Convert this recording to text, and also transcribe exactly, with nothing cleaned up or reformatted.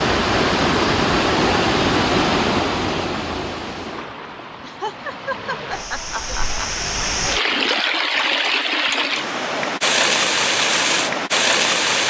(no speech)